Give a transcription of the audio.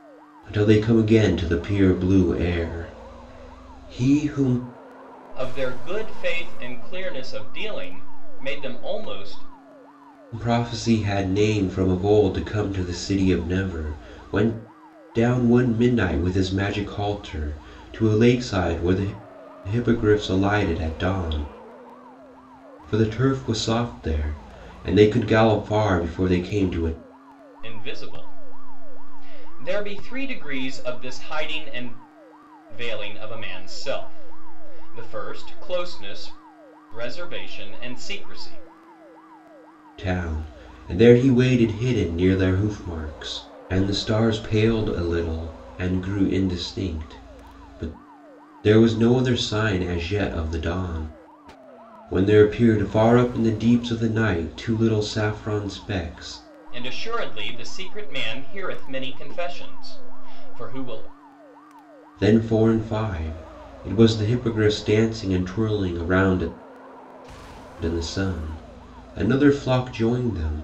until they come again to the pure blue air. He whom of their good faith and clearness of dealing made them almost prophecy had named from of old to come to the city of Never, went down one midnight with his magic halter to a lakeside where the hippogriffs alighted at dawn. For the turf was soft there, and they could gallop far before they came to it invisible. There be 3 degrees of this hiding and veiling of a man's self. The first, closeness, reservation, and secrecy. Town, and there he waited hidden near their hoof marks, and the stars paled a little and grew indistinct, but there was no other sign as yet of the dawn, when there appeared far up in the deeps of the night 2 little saffron specks. And assuredly the secret man heareth many confessions, for who will? Then 4 and 5, it was the hippogriffs dancing and twirling around it in the sun. Another flock joined them,